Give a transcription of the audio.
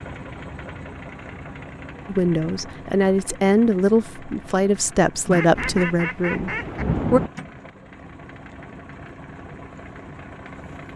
windows, and at its end, a little flight of steps led up to the red room.